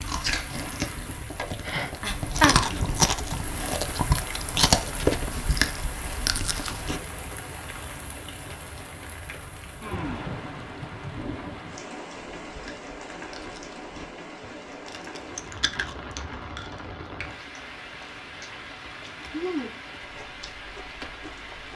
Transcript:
(no speech)